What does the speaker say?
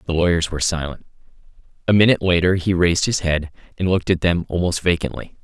The lawyers were silent. A minute later, he raised his head and looked at them almost vacantly.